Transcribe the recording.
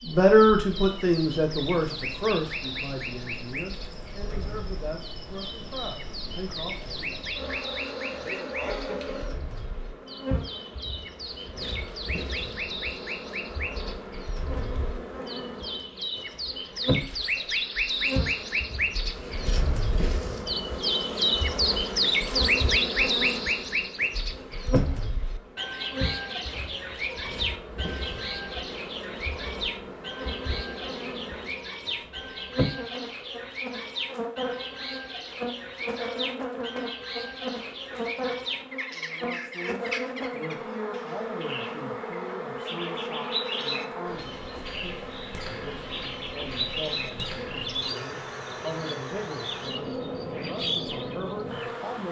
Better to put things at the worst at first, replied the engineer, and reserve the best for a surprise. Pencroft were here always in a pair of summer socks and their armpits pink, which when they felt like kicking again, uttered a vigorous grunt. Thus Herbert almost